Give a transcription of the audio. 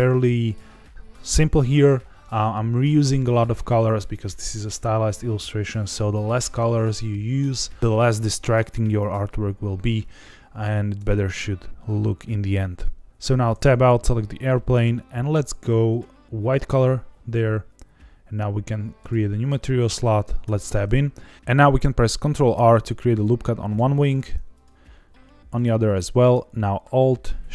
fairly simple here. I'm reusing a lot of colors because this is a stylized illustration, so the less colors you use, the less distracting your artwork will be, and it better should look in the end. So now tab out, select the airplane, and let's go white color there. And now we can create a new material slot. Let's tab in, and now we can press Ctrl R to create a loop cut on one wing, on the other as well. Now Alt